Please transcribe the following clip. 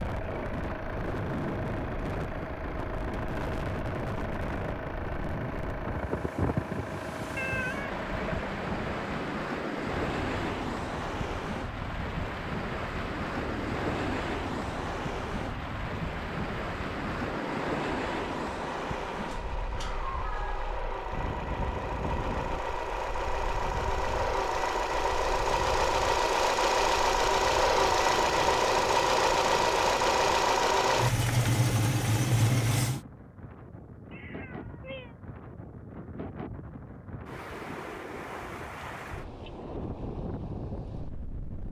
(no speech)